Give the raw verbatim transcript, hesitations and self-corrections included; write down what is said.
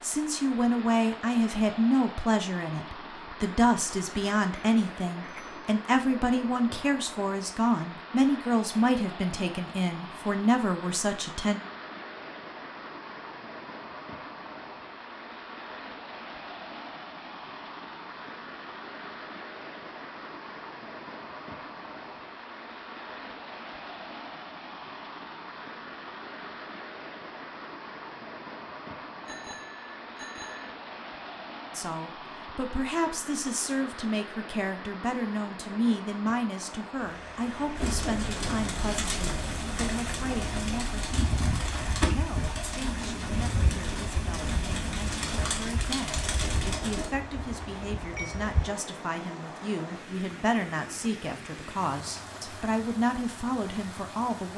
Since you went away, I have had no pleasure in it. The dust is beyond anything, and everybody one cares for is gone. Many girls might have been taken in, for never were such attention. So, but perhaps this has served to make her character better known to me than mine is to her. I hope you spend your time pleasantly, but I'm afraid I never do. No, I think I should never hear Isabella make mention of her again. If the effect of his behavior does not justify him with you, we had better not seek after the cause. But I would not have followed him for all the world.